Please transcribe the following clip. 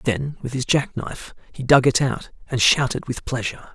Then, with his jackknife, he dug it out and shouted with pleasure.